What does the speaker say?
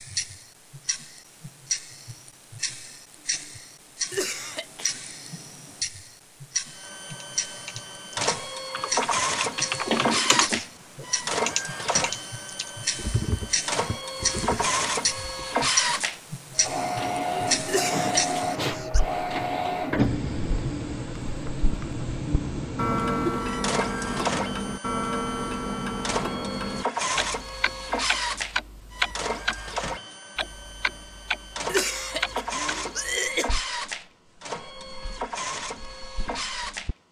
(no speech)